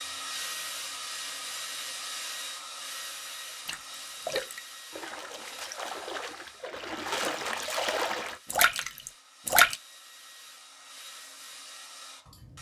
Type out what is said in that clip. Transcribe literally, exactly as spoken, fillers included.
(no speech)